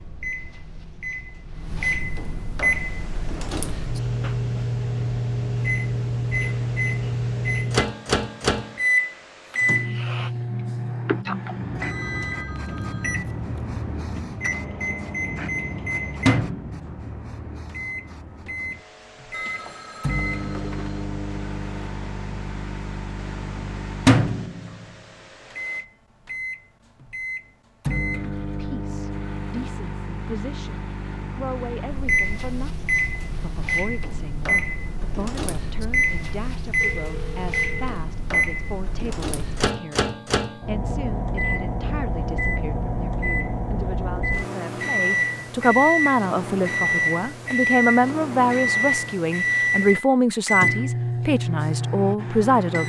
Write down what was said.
Position. Throw away everything for nothing. But before he could say more, the phonograph turned and dashed up the road as fast as its 4 table legs could carry. And soon it had entirely disappeared from their view. Individuality of their play took up all manner of philanthropic work and became a member of various rescuing and reforming societies patronized or presided over